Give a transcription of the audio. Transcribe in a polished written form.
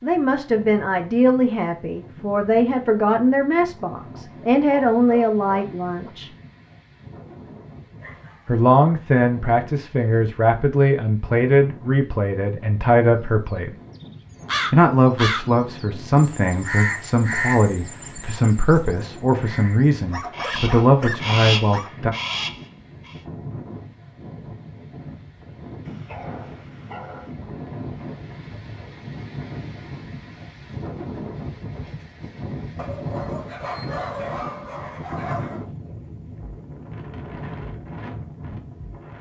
They must have been ideally happy, for they had forgotten their mess box, and had only a light lunch. Her long, thin, practiced fingers rapidly unplaited, replated, and tied up her plate. Not love which loves for something, for some quality, for some purpose, or for some reason, but the love which I, while